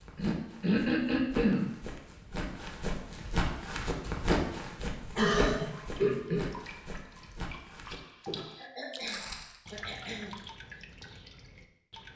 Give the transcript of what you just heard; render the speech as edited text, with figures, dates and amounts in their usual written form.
(no speech)